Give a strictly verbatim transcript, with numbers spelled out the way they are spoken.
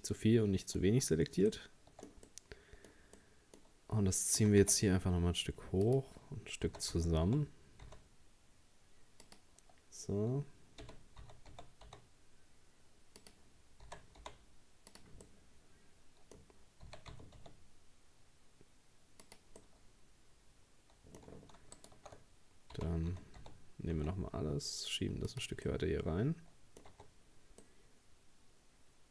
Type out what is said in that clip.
zu viel und nicht zu wenig selektiert. Und das ziehen wir jetzt hier einfach nochmal ein Stück hoch und ein Stück zusammen. So. Dann nehmen wir nochmal alles, schieben das ein Stück weiter hier rein.